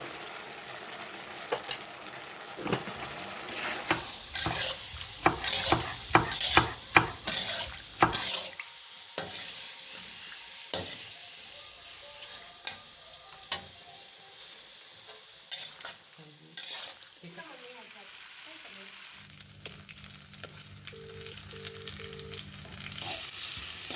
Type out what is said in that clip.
(no speech)